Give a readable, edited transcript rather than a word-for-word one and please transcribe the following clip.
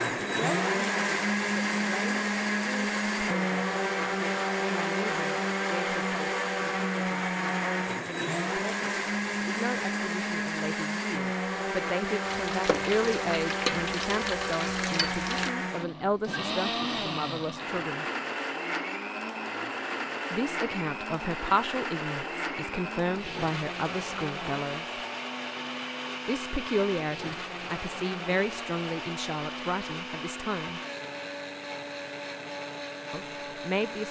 But dated from that early age when she found herself in the position of an elder sister to motherless children. This account of her partial ignorance is confirmed by her other school fellows. This peculiarity I perceive very strongly in Charlotte's writing at this time. Made the